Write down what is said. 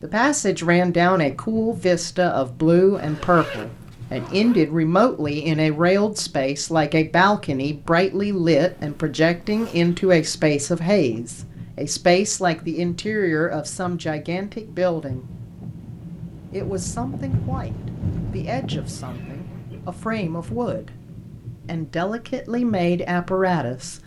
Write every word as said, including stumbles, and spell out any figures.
The passage ran down a cool vista of blue and purple and ended remotely in a railed space like a balcony brightly lit and projecting into a space of haze, a space like the interior of some gigantic building. It was something white, the edge of something, a frame of wood, and delicately made apparatus